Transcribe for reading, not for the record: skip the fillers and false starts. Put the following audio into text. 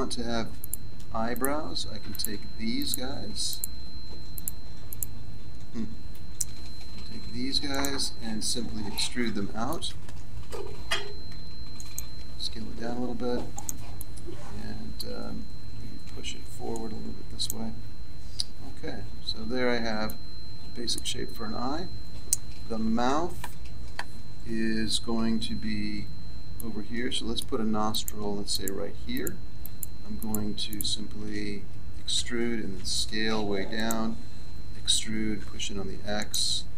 want to have eyebrows, I can take these guys. Take these guys and simply extrude them out. Scale it down a little bit and maybe push it forward a little bit this way. Okay, so there I have a basic shape for an eye. The mouth is going to be over here, so let's put a nostril, let's say right here. I'm going to simply extrude and then scale way down, extrude, push it on the X,